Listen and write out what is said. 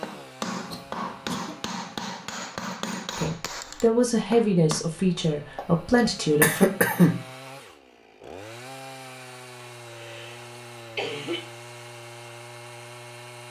Okay. There was a heaviness of feature, a plentitude of